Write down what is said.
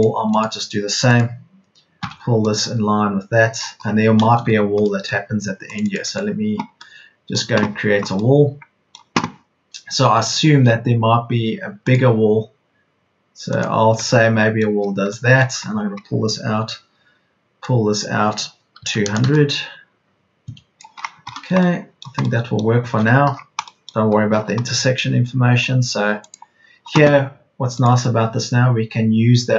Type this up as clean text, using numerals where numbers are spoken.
I might just do the same, pull this in line with that, and there might be a wall that happens at the end here. So let me just go and create a wall. So I assume that there might be a bigger wall. So I'll say maybe a wall does that, and I'm going to pull this out 200. Okay, I think that will work for now. Don't worry about the intersection information. So here, what's nice about this now, we can use that